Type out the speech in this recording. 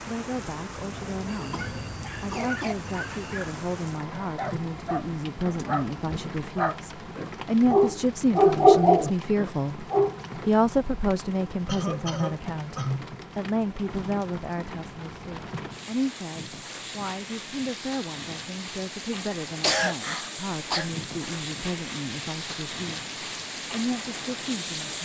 Should I go back or should I not? I now feel that too great a hold on my heart would need to be easy presently if I should refuse, and yet this gipsy information makes me fearful." He also proposed to make him presents on that account. At length he prevailed with Aretas in his suit, and he said, "Why, these tender fair ones, I think, dress a pig better than I can. Heart would need to be easy presently if I should refuse, and yet this gipsy information